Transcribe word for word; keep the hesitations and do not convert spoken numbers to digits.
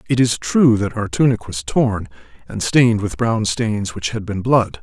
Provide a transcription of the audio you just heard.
It is true that our tunic was torn, and stained with brown stains which had been blood.